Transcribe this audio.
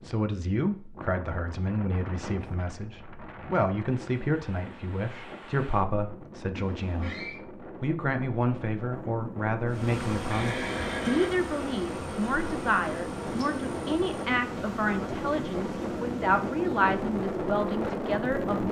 "So it is you?" cried the herdsman when he had received the message. "Well, you can sleep here tonight if you wish." "Dear Papa," said Georgiana, "will you grant me one favor, or rather, make me a promise?" "Neither believe, nor desire, nor do any act of our intelligence without realizing this welding together of